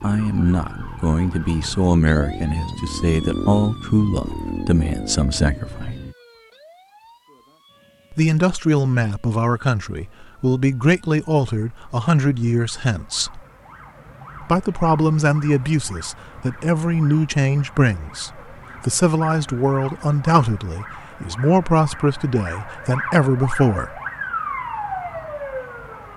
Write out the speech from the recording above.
I am not going to be so American as to say that all true love demands some sacrifice. The industrial map of our country will be greatly altered 100 years hence. But the problems and the abuses that every new change brings, the civilized world undoubtedly is more prosperous today than ever before.